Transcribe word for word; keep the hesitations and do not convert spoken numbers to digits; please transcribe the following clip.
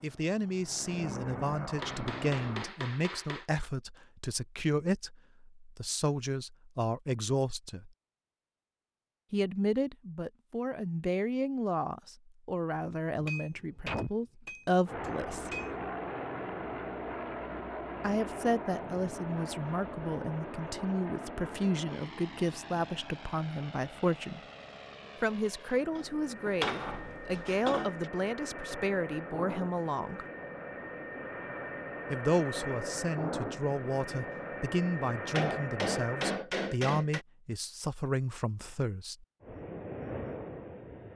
If the enemy sees an advantage to be gained and makes no effort to secure it, the soldiers are exhausted. He admitted but for unvarying laws, or rather elementary principles, of bliss. I have said that Ellison was remarkable in the continuous profusion of good gifts lavished upon him by fortune. From his cradle to his grave, a gale of the blandest prosperity bore him along. If those who are sent to draw water begin by drinking themselves, the army is suffering from thirst.